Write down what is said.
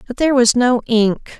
but there was no ink.